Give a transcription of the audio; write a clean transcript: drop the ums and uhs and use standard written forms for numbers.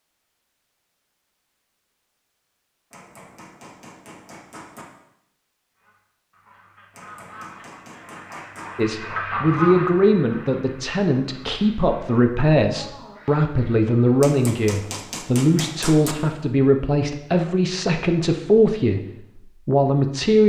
With the agreement that the tenant keep up the repairs rapidly than the running gear. The loose tools have to be replaced every 2nd to 4th year, while the material